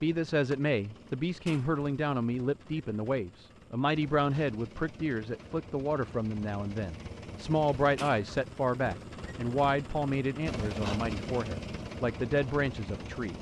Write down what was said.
Be this as it may, the beast came hurtling down on me lip deep in the waves, a mighty brown head with pricked ears that flicked the water from them now and then, small bright eyes set far back, and wide palmated antlers on a mighty forehead, like the dead branches of a tree.